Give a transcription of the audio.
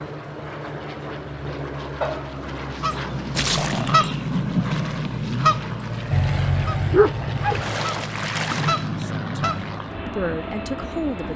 bird and took hold of